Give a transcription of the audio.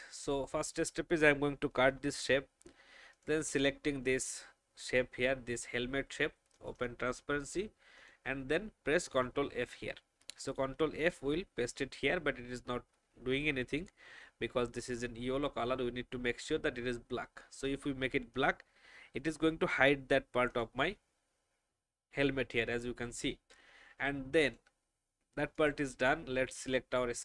So first step is I am going to cut this shape, then selecting this shape here, this helmet shape, open transparency, and then press Ctrl F here. So Ctrl F will paste it here, but it is not doing anything because this is in yellow color. We need to make sure that it is black. So if we make it black, it is going to hide that part of my helmet here, as you can see. And then that part is done. Let's select our